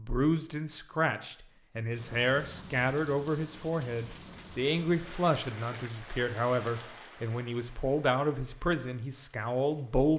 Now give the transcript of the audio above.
bruised and scratched, and his hair scattered over his forehead. The angry flush had not disappeared, however, and when he was pulled out of his prison, he scowled boldly